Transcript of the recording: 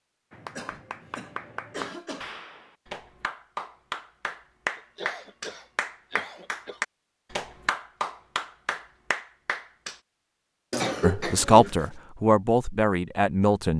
The sculptor, who are both buried at Milton